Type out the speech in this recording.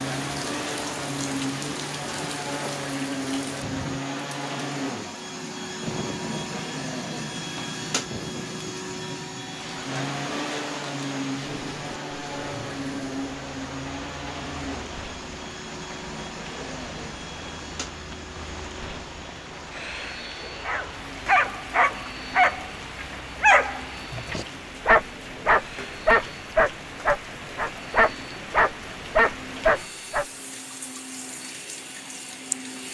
(no speech)